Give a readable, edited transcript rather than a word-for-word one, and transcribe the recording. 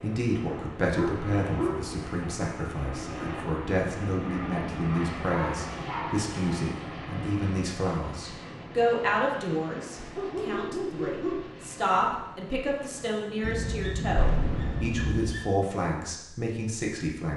Indeed, what could better prepare them for the supreme sacrifice and for a death nobly met than these prayers, this music, and even these flowers? Go out of doors, count 3, stop, and pick up the stone nearest to your toe. Each with its 4 flanks, making 60 flanks.